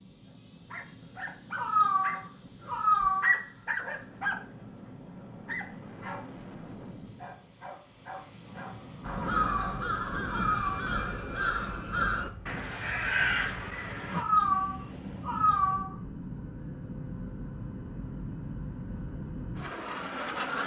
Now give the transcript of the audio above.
(no speech)